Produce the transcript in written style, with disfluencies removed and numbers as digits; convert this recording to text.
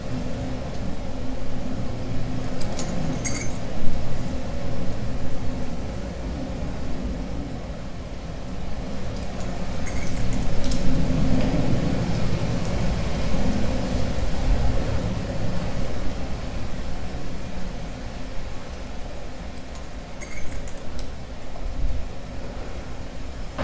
(no speech)